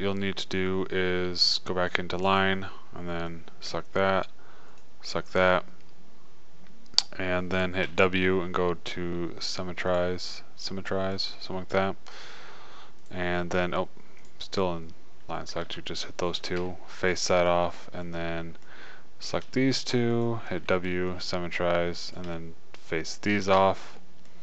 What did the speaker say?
you'll need to do is go back into line and then select that, and then hit W and go to symmetrize, something like that. And then, oh, still in line select, you just hit those two, face that off, and then select these two, hit W, symmetrize, and then face these off.